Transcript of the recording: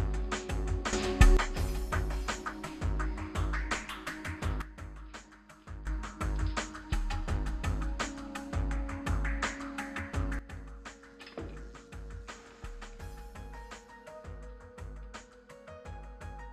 (no speech)